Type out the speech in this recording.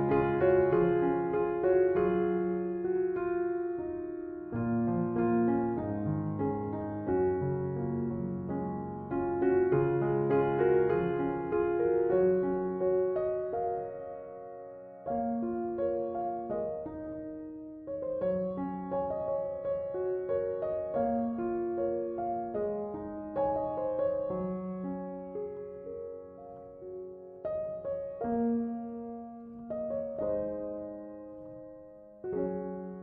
(no speech)